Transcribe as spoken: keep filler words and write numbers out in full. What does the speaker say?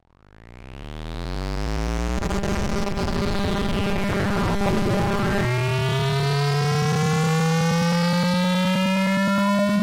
(no speech)